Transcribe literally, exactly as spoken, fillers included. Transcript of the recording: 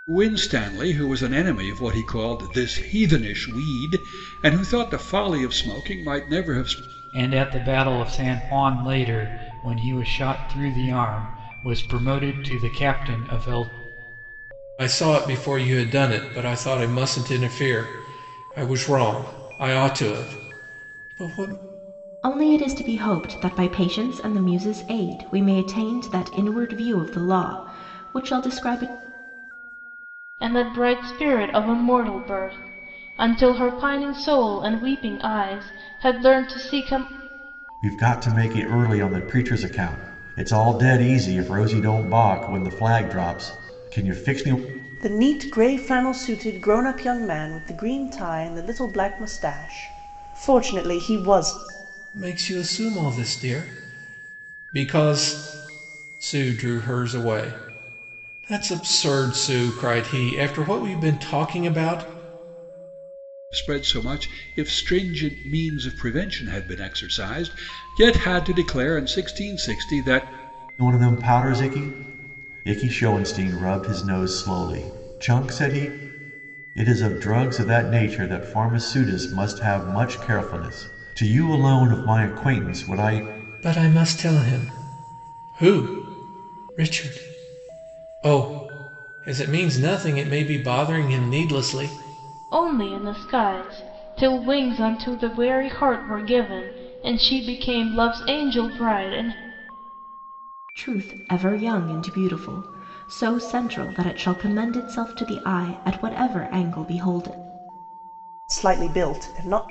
Winstanley, who was an enemy of what he called this heathenish weed, and who thought the folly of smoking might never have... And at the Battle of San Juan later, when he was shot through the arm, was promoted to the captain of El... I saw it before you had done it, but I thought I mustn't interfere. I was wrong. I ought to have. But what... Only it is to be hoped that by patience and the Muses' aid we may attain to that inward view of the law, which shall describe it, and that bright spirit of immortal birth, until her pining soul and weeping eyes had learned to seek him. We've got to make it early on the preacher's account. It's all dead easy if Rosie don't balk when the flag drops. Can you fix me? The neat grey flannel-suited grown-up young man with the green tie and the little black moustache. Fortunately, he was... Makes you assume all this, dear? Because... Sue drew hers away. That's absurd, Sue, cried he, after what we've been talking about. Spread so much if stringent means of prevention had been exercised, yet had to declare in sixteen sixty that... One of them powders, Icky? Icky Schoenstein rubbed his nose slowly. Chunk, said he, it is of drugs of that nature that pharmaceutists must have much carefulness. To you alone of my acquaintance would I... But I must tell him. Who? Richard. Oh, as it means nothing, it may be bothering him needlessly. Only in the skies, till wings unto the weary heart were given, and she became love's angel bride and... Truth ever young and beautiful, so central that it shall commend itself to the eye at whatever angle behold it. Slightly built, and not